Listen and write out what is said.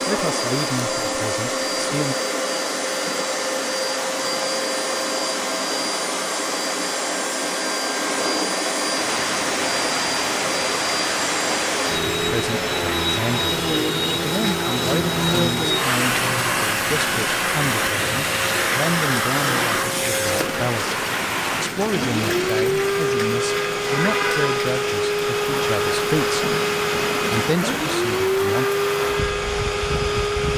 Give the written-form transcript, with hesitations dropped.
Let us leave him for the present, still wandering down the rapids without ballast. Explorers in that day, as in this, were not fair judges of each other's feats, and thence proceeded beyond.